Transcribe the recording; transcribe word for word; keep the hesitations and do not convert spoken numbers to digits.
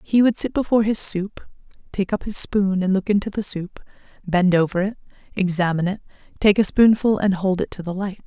He would sit before his soup, take up his spoon and look into the soup, bend over it, examine it, take a spoonful and hold it to the light.